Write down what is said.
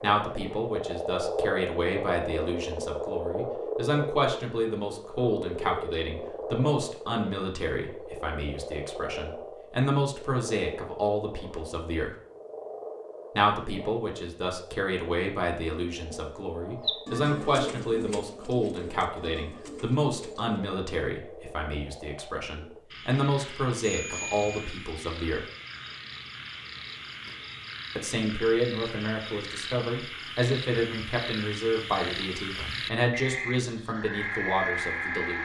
Now the people, which is thus carried away by the illusions of glory, is unquestionably the most cold and calculating, the most unmilitary, if I may use the expression, and the most prosaic of all the peoples of the earth. Now the people, which is thus carried away by the illusions of glory, is unquestionably the most cold and calculating, the most unmilitary, if I may use the expression, and the most prosaic of all the peoples of the earth. At the same period, North America was discovered, as if it had been kept in reserve by the deity, and had just risen from beneath the waters of the deluge.